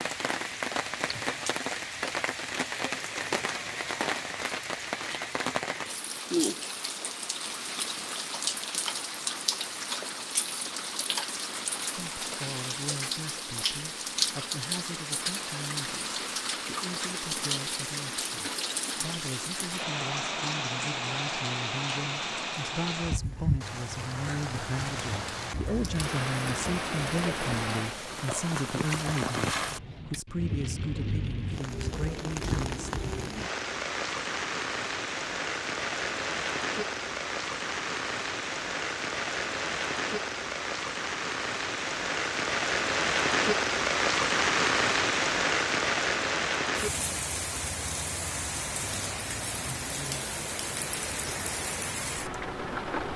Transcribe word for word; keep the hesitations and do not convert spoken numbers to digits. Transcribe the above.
นี่Barbara's bonnet was removed behind the door. The old gentleman received him very kindly and sounded the old lady. His previous good opinion of him was greatly increased.